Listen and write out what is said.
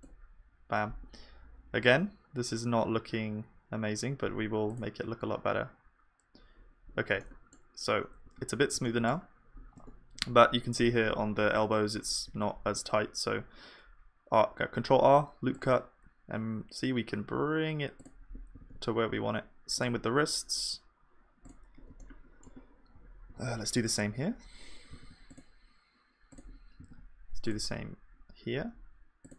Bam. Again, this is not looking amazing, but we will make it look a lot better. Okay, so it's a bit smoother now, but you can see here on the elbows it's not as tight, so Control R, loop cut, and see we can bring it to where we want it. Same with the wrists. Let's do the same here. Let's do the same here.